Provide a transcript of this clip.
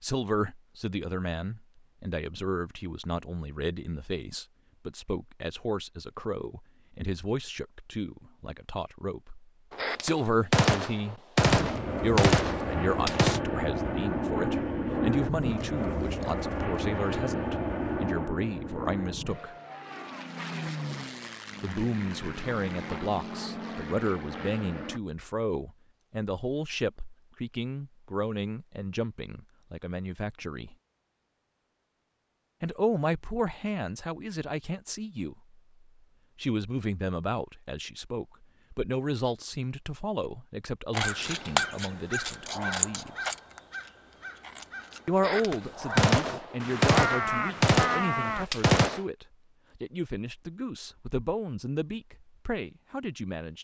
"Silver," said the other man, and I observed he was not only red in the face, but spoke as hoarse as a crow, and his voice shook, too, like a taut rope. "Silver," says he, "you're old, and you're honest, or has the beam for it, and you've money, too, which lots of poor sailors hasn't, and you're brave, or I'm mistook." The booms were tearing at the blocks, the rudder was banging to and fro, and the whole ship creaking, groaning, and jumping like a manufactory. "And oh, my poor hands, how is it I can't see you?" She was moving them about as she spoke, but no result seemed to follow, except a little shaking among the distant green leaves. "You are old," said the youth, "and your jaws are too weak for anything tougher than suet. Yet you finished the goose, with the bones and the beak. Pray, how did you manage